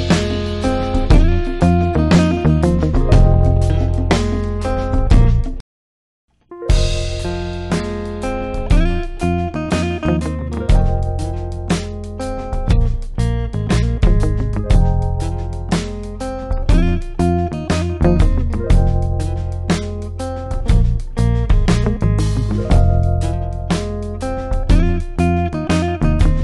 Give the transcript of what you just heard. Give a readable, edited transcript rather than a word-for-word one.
(no speech)